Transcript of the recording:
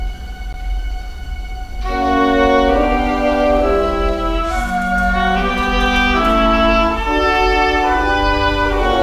(no speech)